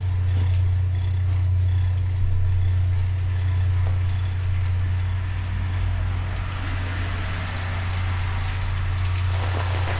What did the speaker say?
(no speech)